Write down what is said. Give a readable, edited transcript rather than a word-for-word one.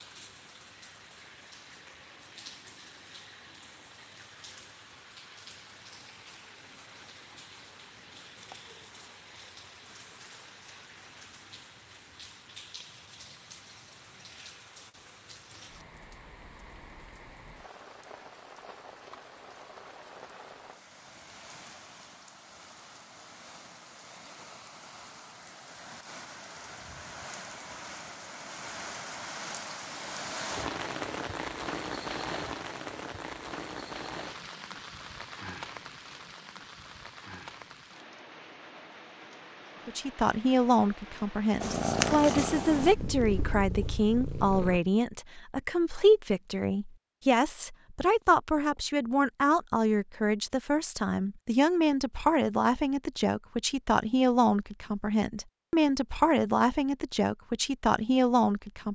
which he thought he alone could comprehend. "Why, this is a victory!" cried the King, all radiant. "A complete victory!" "Yes, but I thought perhaps you had worn out all your courage the first time." The young man departed, laughing at the joke, which he thought he alone could comprehend.